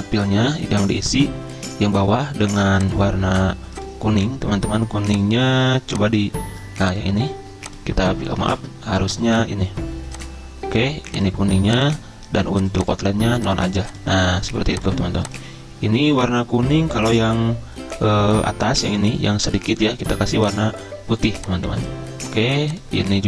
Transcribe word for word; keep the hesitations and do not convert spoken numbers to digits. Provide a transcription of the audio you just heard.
pilnya yang diisi yang bawah dengan warna kuning teman-teman. Kuningnya coba di nah yang ini kita pilih, maaf harusnya ini. Oke, ini kuningnya, dan untuk outline-nya non aja. Nah seperti itu teman-teman. Ini warna kuning. Kalau yang eh, atas yang ini yang sedikit ya, kita kasih warna putih teman-teman. Oke, ini juga